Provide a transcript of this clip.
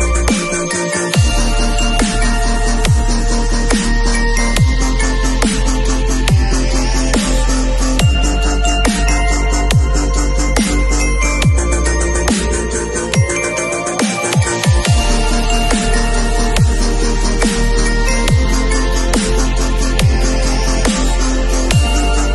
(no speech)